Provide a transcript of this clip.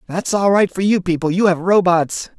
That's all right for you people. You have robots.